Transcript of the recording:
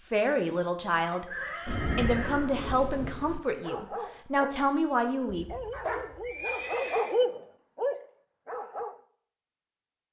Fairy, little child, and am come to help and comfort you. Now tell me why you weep.